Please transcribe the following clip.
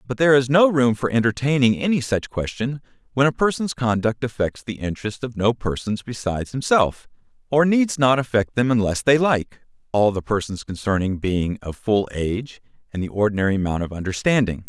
But there is no room for entertaining any such question when a person's conduct affects the interest of no persons besides himself, or needs not affect them unless they like, all the persons concerning being of full age and the ordinary amount of understanding.